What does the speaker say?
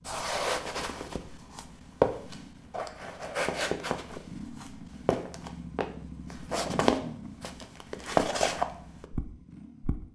(no speech)